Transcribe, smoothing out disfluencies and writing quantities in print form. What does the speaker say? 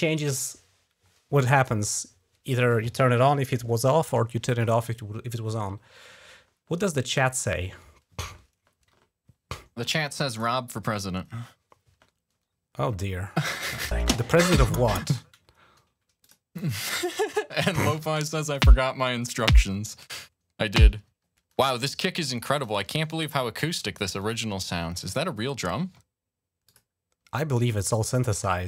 changes what happens. Either you turn it on if it was off, or you turn it off if it was on. What does the chat say? The chat says Rob for president. Oh dear. The president of what? And Lo-Fi says I forgot my instructions. I did. Wow, this kick is incredible. I can't believe how acoustic this original sounds. Is that a real drum? I believe it's all synthesized.